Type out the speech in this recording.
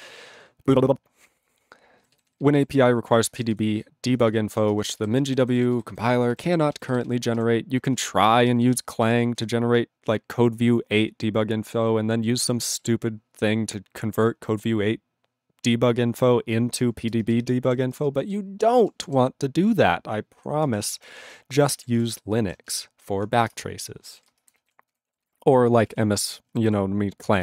WinAPI requires PDB debug info, which the MinGW compiler cannot currently generate. You can try and use Clang to generate like CodeView 8 debug info, and then use some stupid thing to convert CodeView 8 debug info into PDB debug info, but you don't want to do that, I promise. Just use Linux for backtraces. Or like MS, Clang.